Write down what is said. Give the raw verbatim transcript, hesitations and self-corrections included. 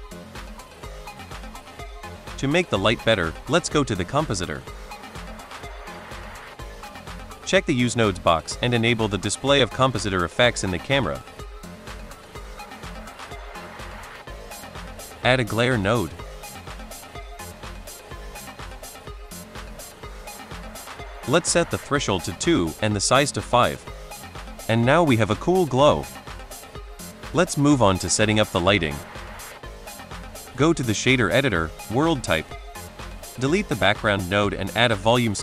To make the light better, let's go to the compositor. Check the Use Nodes box and enable the display of compositor effects in the camera. Add a glare node. Let's set the threshold to two and the size to five. And now we have a cool glow. Let's move on to setting up the lighting. Go to the shader editor, world type. Delete the background node and add a volume